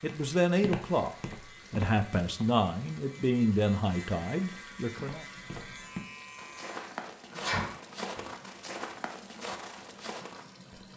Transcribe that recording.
It was then 8 o'clock. At 9:30, it being then high tide, the